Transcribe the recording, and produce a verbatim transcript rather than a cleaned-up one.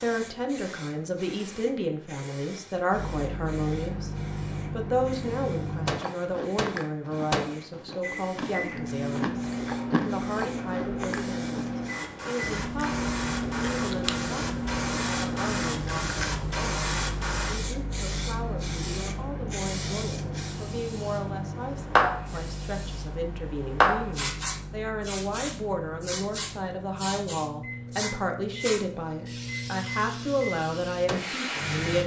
There are tender kinds of the East Indian families that are quite harmonious, but those now in question are the ordinary varieties of so-called Giancazeras, and the hardy hybrid rhododendrons. It is impossible, even an impossible, to have a harmony among them. And groups of flower beauty are all the more enjoyable for being more or less isolated by stretches of intervening greenery. They are in a wide border on the north side of the high wall, and partly shaded by it. I have to allow that I am keeping in the